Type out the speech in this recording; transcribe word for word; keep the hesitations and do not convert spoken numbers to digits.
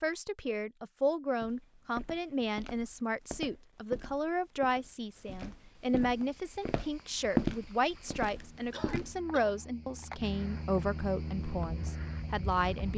first appeared a full-grown, confident man in a smart suit of the color of dry sea sand, in a magnificent pink shirt with white stripes and a crimson rose in his cane, overcoat, and corns, had lied and